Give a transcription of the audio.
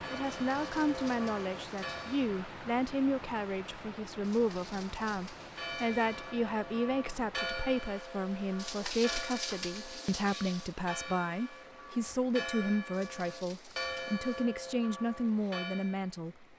It has now come to my knowledge that you lent him your carriage for his removal from town, and that you have even accepted papers from him for safe custody. And happening to pass by, he sold it to him for a trifle, and took in exchange nothing more than a mantle